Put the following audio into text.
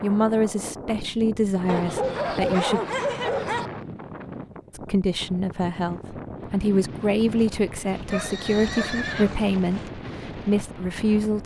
Your mother is especially desirous that you should condition of her health, and he was gravely to accept as security for repayment Miss refusal